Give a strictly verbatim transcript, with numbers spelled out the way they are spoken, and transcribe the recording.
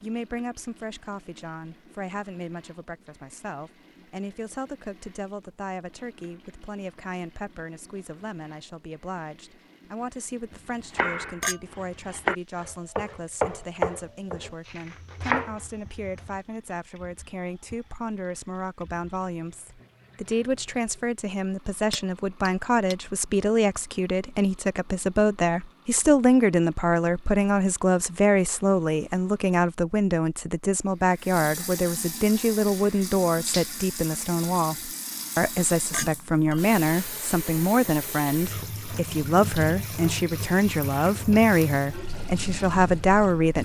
You may bring up some fresh coffee, John, for I haven't made much of a breakfast myself, and if you'll tell the cook to devil the thigh of a turkey with plenty of cayenne pepper and a squeeze of lemon, I shall be obliged. I want to see what the French traders can do before I trust Lady Jocelyn's necklace into the hands of English workmen. Clement Austin appeared five minutes afterwards carrying two ponderous Morocco-bound volumes. The deed which transferred to him the possession of Woodbine Cottage was speedily executed, and he took up his abode there. He still lingered in the parlor, putting on his gloves very slowly and looking out of the window into the dismal backyard where there was a dingy little wooden door set deep in the stone wall. As I suspect from your manner, something more than a friend. If you love her, and she returns your love, marry her, and she shall have a dowry that